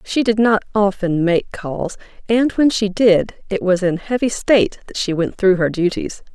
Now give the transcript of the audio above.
She did not often make calls, and when she did, it was in heavy state that she went through her duties.